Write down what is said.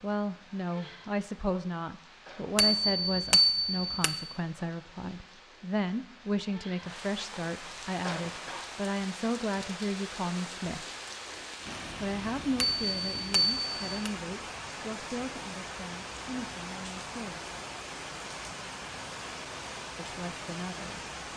Well, no, I suppose not. But what I said was of no consequence, I replied. Then, wishing to make a fresh start, I added, but I am so glad to hear you call me Smith. But I have no fear that you, at any rate, will fail to understand anything I may say. It's less than others.